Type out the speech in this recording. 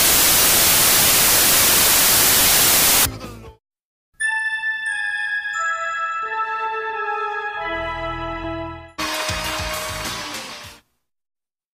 (no speech)